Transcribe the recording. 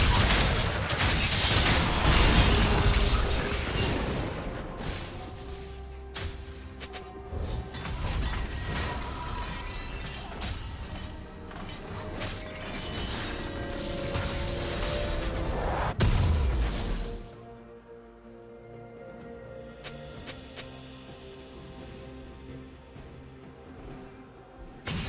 (no speech)